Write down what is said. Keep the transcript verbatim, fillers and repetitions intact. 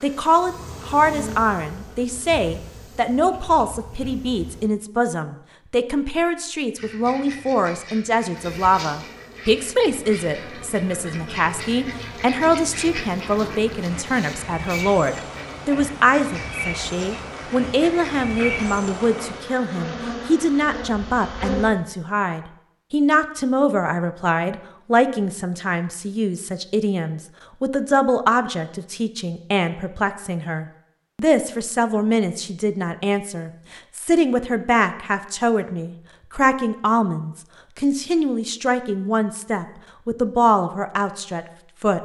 They call it hard as iron. They say that no pulse of pity beats in its bosom. They compare its streets with lonely forests and deserts of lava. "Pig's face, is it?" said Missus McCaskey, and hurled a stewpan full of bacon and turnips at her lord. "There was Isaac," says she. "When Abraham laid him on the wood to kill him, he did not jump up and run to hide. He knocked him over," I replied, liking sometimes to use such idioms, with the double object of teaching and perplexing her. This for several minutes she did not answer, sitting with her back half toward me, cracking almonds, continually striking one step with the ball of her outstretched foot.